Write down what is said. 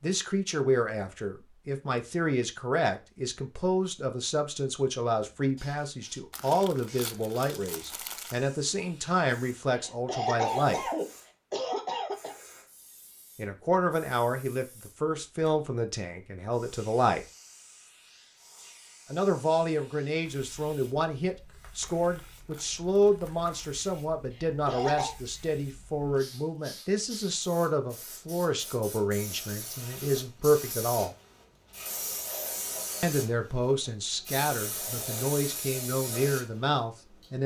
This creature we are after, if my theory is correct, is composed of a substance which allows free passage to all of the visible light rays, and at the same time reflects ultraviolet light. In a quarter of an hour, he lifted the first film from the tank and held it to the light. Another volley of grenades was thrown, and one hit scored, which slowed the monster somewhat but did not arrest the steady forward movement. This is a sort of a fluoroscope arrangement, and it isn't perfect at all. Abandoned their post and scattered, but the noise came no nearer the mouth